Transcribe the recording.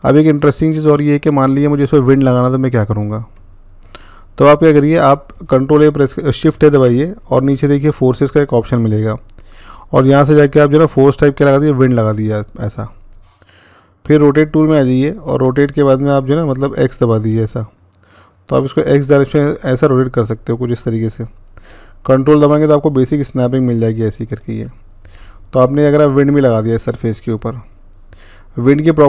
अब एक इंटरेस्टिंग चीज़ और ये है कि मान लीजिए मुझे इस पर विंड लगाना, तो मैं क्या करूँगा, तो आप क्या करिए, आप कंट्रोल ए प्रेस शिफ्ट ए दबाइए और नीचे देखिए फोर्सेस का एक ऑप्शन मिलेगा और यहाँ से जाके आप जो है फोर्स टाइप क्या लगा दिए, विंड लगा दिया ऐसा। फिर रोटेट टूल में आ जाइए और रोटेट के बाद में आप जो है ना मतलब एक्स दबा दीजिए ऐसा, तो आप इसको एक्स डायरेक्शन में ऐसा रोटेट कर सकते हो कुछ इस तरीके से। कंट्रोल दबाएंगे तो आपको बेसिक स्नैपिंग मिल जाएगी ऐसी करके ये। तो आपने अगर आप विंड भी लगा दिया इस सरफेस के ऊपर, विंड की